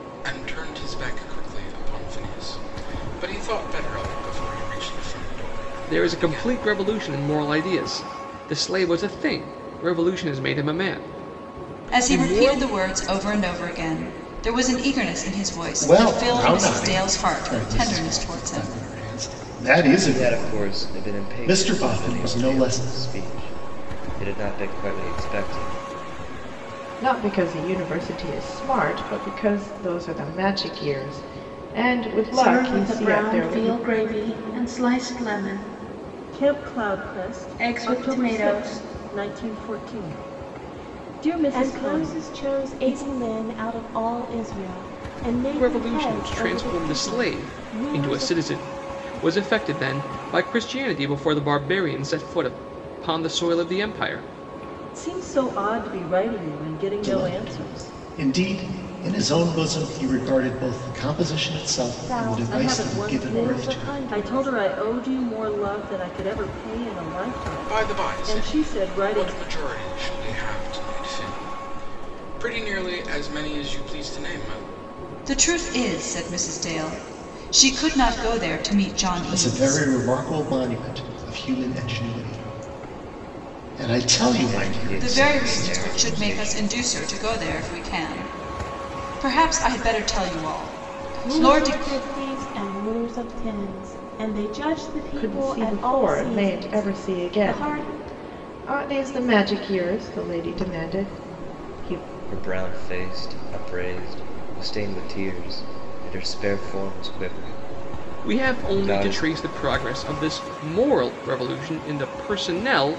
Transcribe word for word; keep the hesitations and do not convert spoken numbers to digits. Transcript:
and turned his back quickly upon Phineas. But he thought better of it before he reached the front door. There is a complete revolution in moral ideas. The slave was a thing. Revolution has made him a man. As he repeated the words over and over again, there was an eagerness in his voice well, that filled Missus Dale's heart with tenderness towards him. That is it. That, of course, had been impatient. Mister Boffin was no less than speech. It had not been quite what he expected. Not because the university is smart, but because those are the magic years. And with luck, you see out there veal gravy and sliced lemon. Camp Cloudcrest, eggs with tomatoes, nineteen fourteen. Dear Missus And Moses chose eighty men out of all Israel, and made revolution which transformed the slave into a citizen was effected then by Christianity before the barbarians set foot upon the soil of the empire. It seems so odd to be writing you and getting no answers. Indeed, in his own bosom he regarded both the composition itself and the device that had given birth to it. I told her I owed you more love than I could ever pay in a lifetime. By the by, and she said writing... What majority should we have tonight, Finn? Pretty nearly as many as you please to name, Mother. The truth is, said Missus Dale, she could not go there to meet John Eames. It's a very remarkable monument of human ingenuity. And I tell you, my dear, the very reason which should make us induce her to go there if we can. Perhaps I had better tell you all. Lord de fifties and rulers of tens, and they judged the people couldn't see before and mayn't ever see again. Aren't these the magic years? The lady demanded. He, her brown-faced, upraised, was stained with tears, and her spare form was quivering. We have only God to trace the progress of this moral revolution in the personnel